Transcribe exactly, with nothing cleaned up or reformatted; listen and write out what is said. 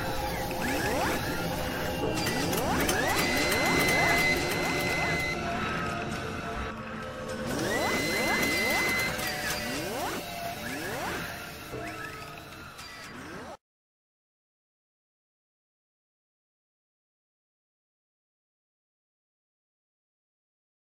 (no speech)